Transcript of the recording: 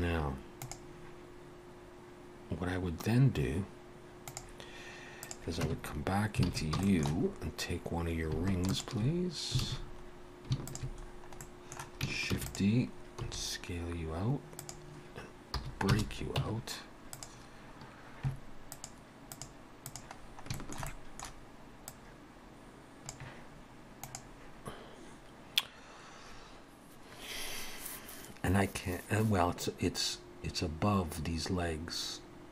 Now, what I would then do is I would come back into you and take one of your rings, please. Shift D and scale you out, and break you out. And I can't, well, it's above these legs.